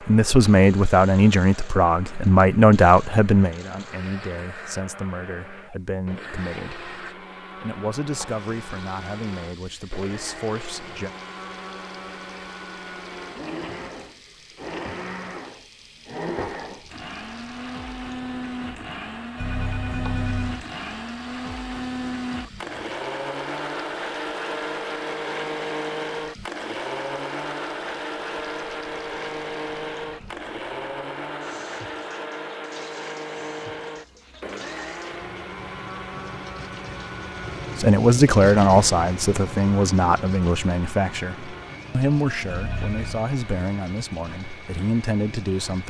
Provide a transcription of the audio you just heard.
and this was made without any journey to Prague, and might no doubt have been made on any day since the murder had been committed. And it was a discovery for not having made which the police force and it was declared on all sides that the thing was not of English manufacture. Him were sure, when they saw his bearing on this morning, that he intended to do something